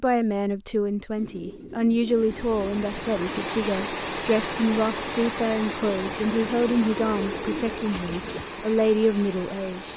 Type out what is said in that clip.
by a man of 22, unusually tall and athletic of figure, dressed in rough seafaring clothes, and who held in his arms protectingly a lady of middle age.